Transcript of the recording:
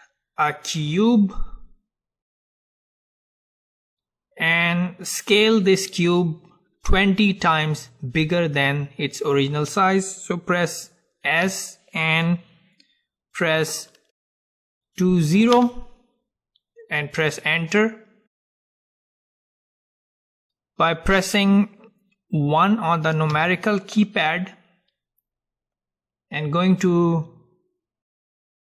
a cube and scale this cube 20 times bigger than its original size. So press S and press 20 and press enter. By pressing 1 on the numerical keypad and going to